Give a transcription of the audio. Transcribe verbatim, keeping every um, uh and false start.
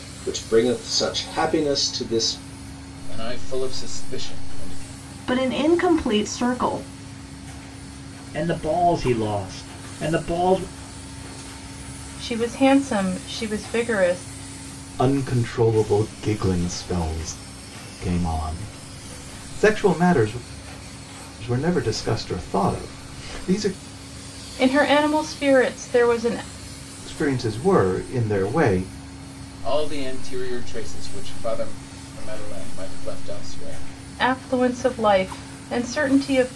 which bringeth such happiness to this, and I full of suspicion. But an incomplete circle. And the balls he lost. And the balls... She was handsome, she was vigorous. Uncontrollable giggling spells came on. Sexual matters were never discussed or thought of. These are... In her animal spirits there was an... Experiences were, in their way... all the anterior traces which Father Madeleine might have left elsewhere. Affluence of life, and certainty of